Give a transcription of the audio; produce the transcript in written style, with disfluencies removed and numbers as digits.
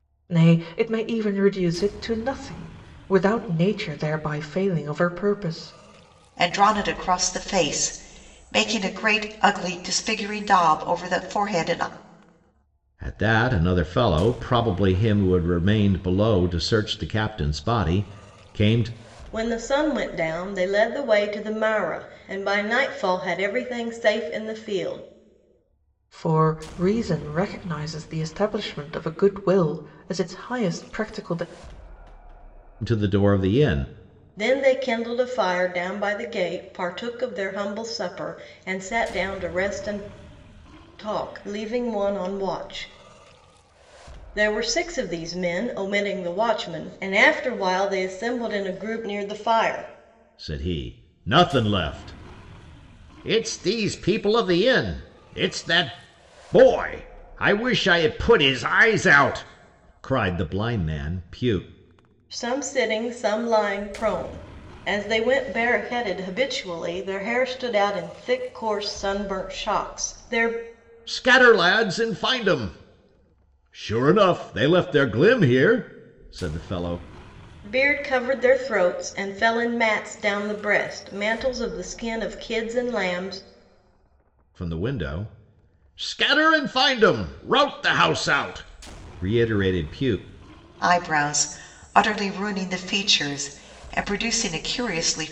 Nay, it may even reduce it to nothing, without nature thereby failing of her purpose. And drawn it across the face, making a great, ugly, disfiguring daub over the forehead and eyes. At that, another fellow, probably him who had remained below to search the captain's body, came to... When the sun went down, they led the way to the Marah, and by nightfall had everything safe in the field. For reason recognizes the establishment of a good will as its highest practical to the door of the inn. Then they kindled a fire down by the gate, partook of their humble supper, and sat down to rest and talk, leaving one on watch. There were 6 of these men, omitting the watchman, and after a while they assembled in a group near the fire. Said he, "Nothing left." "It's these people of the inn. It's that boy. I wish I had put his eyes out," cried the blind man, Puke. Some sitting, some lying prone. As they went bareheaded habitually, their hair stood out in thick, coarse, sunburnt shocks. "Scatter, lads, and find 'em." "Sure enough, they left their glim here," said the fellow. Beard covered their throats and fell in mats down the breast, mantles of the skin of kids and lambs. From the window, "Scatter and find 'em! Rout the house out!" reiterated Puke. Eyebrows, utterly ruining the features and producing a curiously